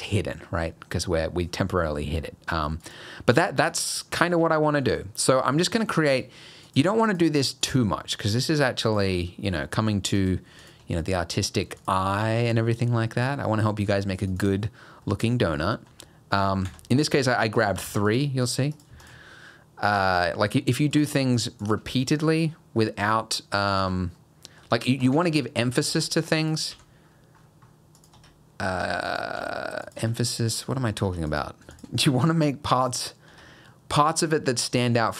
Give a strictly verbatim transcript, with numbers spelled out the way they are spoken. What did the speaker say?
hidden, right? Because we're, we temporarily hid it. Um, but that that's kind of what I want to do. So I'm just going to create, you don't want to do this too much because this is actually, you know, coming to, you know, the artistic eye and everything like that. I want to help you guys make a good looking donut. Um, in this case, I, I grabbed three, you'll see. Uh, like if you do things repeatedly without, um, like you, you want to give emphasis to things. Uh, emphasis, what am I talking about? Do you want to make parts, parts of it that stand out